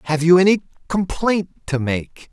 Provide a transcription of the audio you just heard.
Have you any complaint to make?